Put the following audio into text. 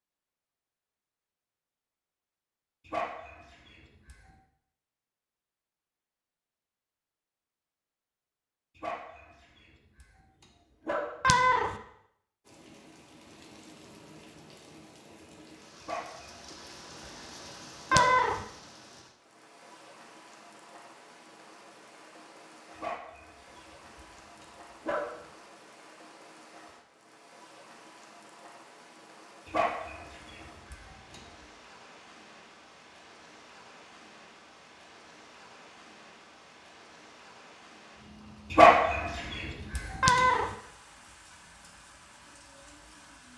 (no speech)